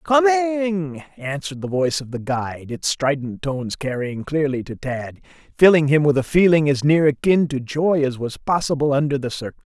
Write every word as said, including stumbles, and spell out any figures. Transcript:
"Coming!" answered the voice of the guide, its strident tones carrying clearly to Tad, filling him with a feeling as near akin to joy as was possible under the circumstances.